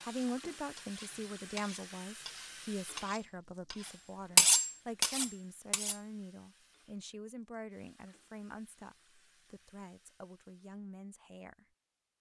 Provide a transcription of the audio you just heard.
Having looked about him to see where the damsel was, he espied her above a piece of water, like sunbeams threaded on a needle, and she was embroidering at a frame unstuck the threads of which were young men's hair.